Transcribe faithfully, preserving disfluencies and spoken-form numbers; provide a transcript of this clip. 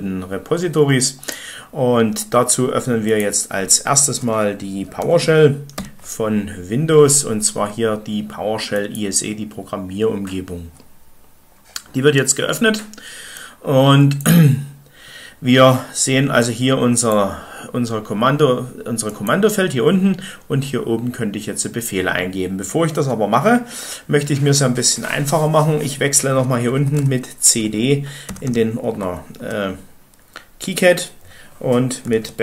Repositories. Und dazu öffnen wir jetzt als erstes mal die PowerShell von Windows, und zwar hier die PowerShell I S E, die Programmierumgebung. Die wird jetzt geöffnet und wir sehen also hier unser, unser Kommando, unser Kommandofeld hier unten, und hier oben könnte ich jetzt Befehle eingeben. Bevor ich das aber mache, möchte ich mir es ein bisschen einfacher machen. Ich wechsle nochmal hier unten mit C D in den Ordner äh, KiCad und mit